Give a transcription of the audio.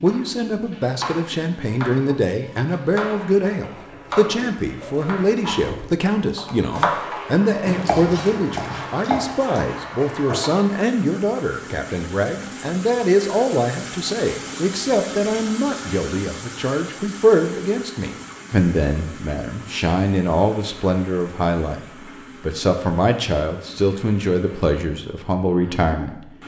Will you send up a basket of champagne during the day and a barrel of good ale? The champy for her ladyship, the countess, you know, and the eggs for the villagers. I despise both your son and your daughter, Captain Gregg, and that is all I have to say, except that I am not guilty of the charge preferred against me. And then, madam, shine in all the splendor of high life, but suffer my child still to enjoy the pleasures of humble retirement,